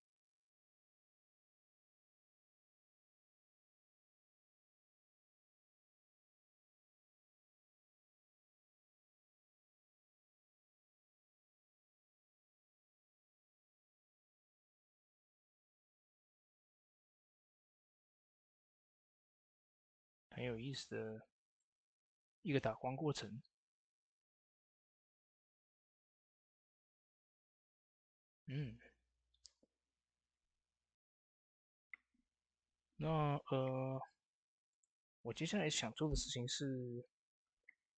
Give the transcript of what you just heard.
很有意思的一个打光过程。那我接下来想做的事情是，